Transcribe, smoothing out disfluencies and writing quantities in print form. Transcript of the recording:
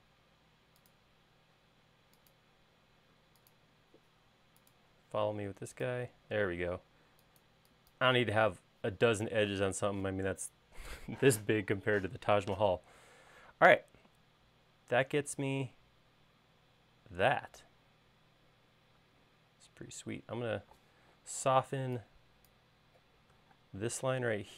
Follow me with this guy. There we go. I don't need to have a dozen edges on something. I mean, that's this big compared to the Taj Mahal. All right. That gets me that. It's pretty sweet. I'm going to soften this line right